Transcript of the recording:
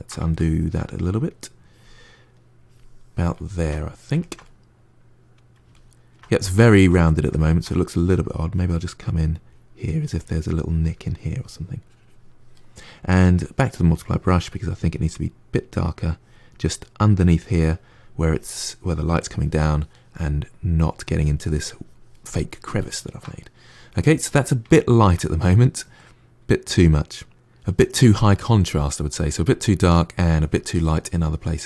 Let's undo that a little bit. About there, I think. Yeah, it's very rounded at the moment, so it looks a little bit odd. Maybe I'll just come in here as if there's a little nick in here or something. And back to the multiply brush, because I think it needs to be a bit darker, just underneath here where the light's coming down and not getting into this fake crevice that I've made. Okay, so that's a bit light at the moment, a bit too much. A bit too high contrast, I would say, so a bit too dark and a bit too light in other places.